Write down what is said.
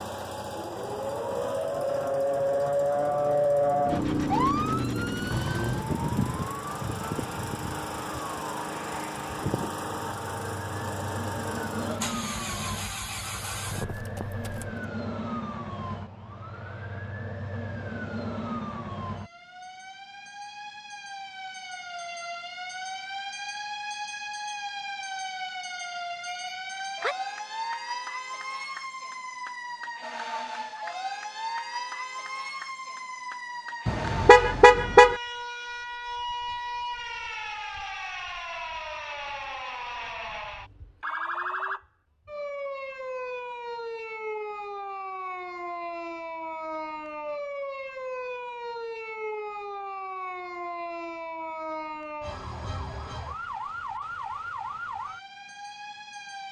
(no speech)